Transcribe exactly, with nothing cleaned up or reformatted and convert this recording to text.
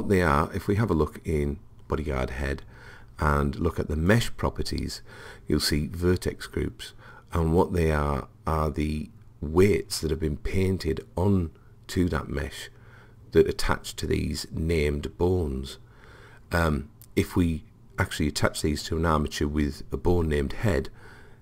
They are, if we have a look in Bodyguard Head and look at the mesh properties, you'll see vertex groups, and what they are are the weights that have been painted on to that mesh that attach to these named bones. Um, if we actually attach these to an armature with a bone named head,